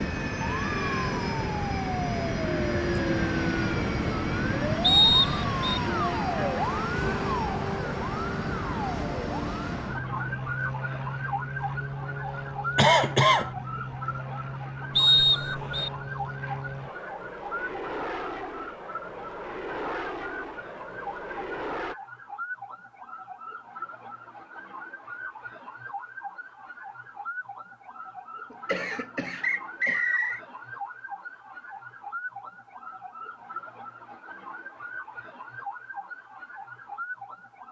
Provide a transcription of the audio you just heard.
(no speech)